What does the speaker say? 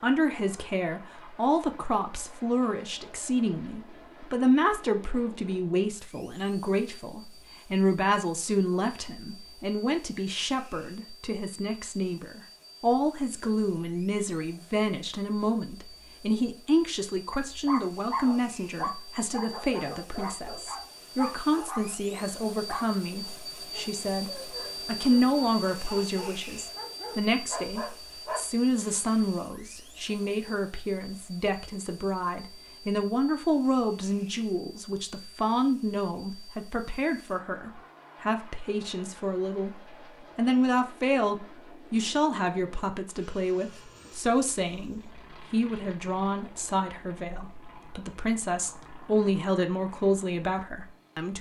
Under his care, all the crops flourished exceedingly, but the master proved to be wasteful and ungrateful, and Rubezahl soon left him and went to be shepherd to his next neighbor. All his gloom and misery vanished in a moment, and he anxiously questioned the welcome messenger as to the fate of the princess. "Your constancy has overcome me," she said. "I can no longer oppose your wishes." The next day, as soon as the sun rose, she made her appearance, decked as a bride, in the wonderful robes and jewels which the fond gnome had prepared for her. "Have patience for a little, and then without fail you shall have your puppets to play with." So saying, he would have drawn aside her veil, but the princess only held it more closely about her.